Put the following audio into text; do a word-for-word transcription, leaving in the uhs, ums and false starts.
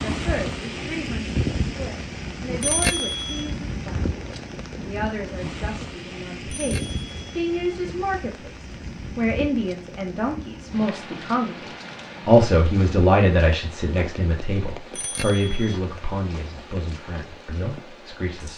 The first is three hundred square and adorned with trees and flowers. The others are dusty and unpaved, being used as marketplaces, where Indians and donkeys mostly congregate. Also, he was delighted that I should sit next to him at table, for he appeared to look upon me as his bosom friend. No? Screeched the